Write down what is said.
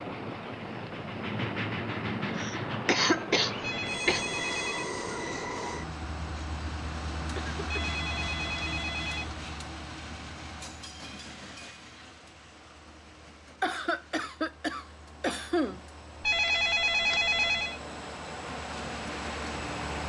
(no speech)